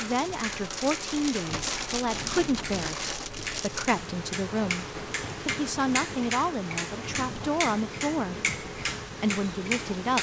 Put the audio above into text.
Then, after 14 days, the lad couldn't bear it, but crept into the room. But he saw nothing at all in there but a trap door on the floor. And when he lifted it up,